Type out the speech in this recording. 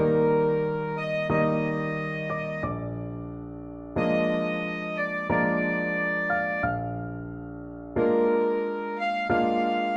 (no speech)